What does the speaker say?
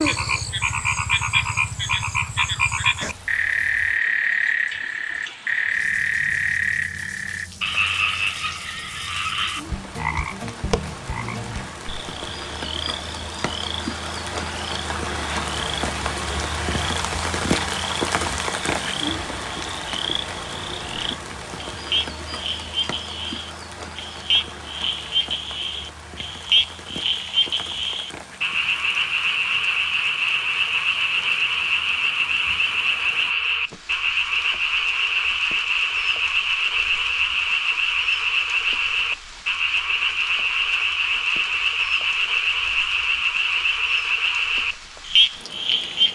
(no speech)